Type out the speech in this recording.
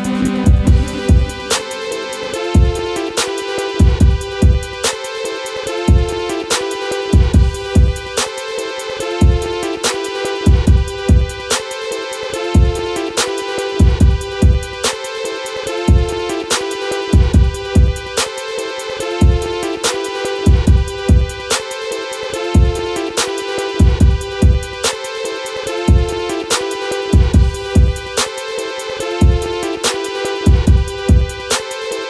(no speech)